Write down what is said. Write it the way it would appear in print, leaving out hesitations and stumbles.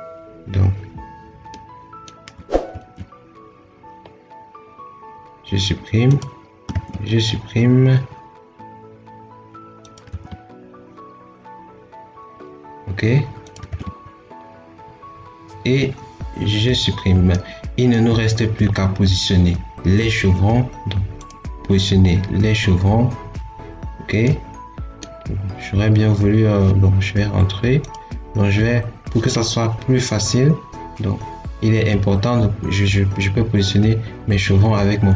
Donc, je supprime. OK. Et je supprime. Il ne nous reste plus qu'à positionner les chevrons. Donc, positionner les chevrons. OK. J'aurais bien voulu, donc je vais rentrer. Donc je vais, pour que ça soit plus facile, donc il est important, donc je peux positionner mes chevrons avec mon